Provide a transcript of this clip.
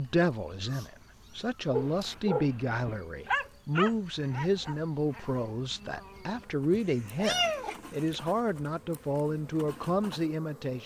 devil is in him. Such a lusty beguilery moves in his nimble prose that after reading him it is hard not to fall into a clumsy imitation